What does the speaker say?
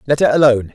let alone